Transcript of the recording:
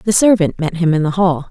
The servant met him in the hall.